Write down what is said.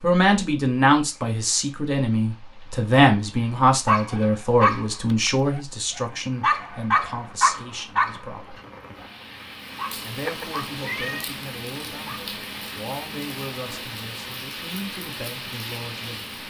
For a man to be denounced by his secret enemy, to them as being hostile to their authority, was to ensure his destruction and confiscation of his property. And therefore he had dedicated all of them, while they were thus convinced, they came to the bank of his Lord's living.